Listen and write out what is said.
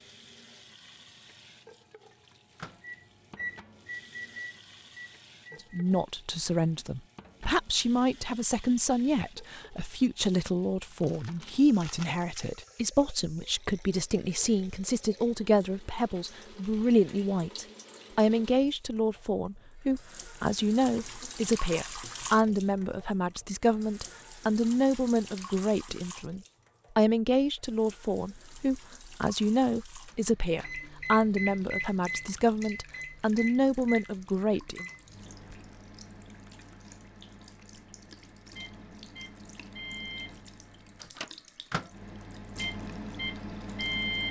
Not to surrender them. Perhaps she might have a second son yet, a future little Lord Fawn, and he might inherit it. Its bottom, which could be distinctly seen, consisted altogether of pebbles, brilliantly white. I am engaged to Lord Fawn, who, as you know, is a peer, and a member of Her Majesty's Government, and a nobleman of great influence. I am engaged to Lord Fawn, who, as you know, is a peer, and a member of Her Majesty's Government, and a nobleman of great influence.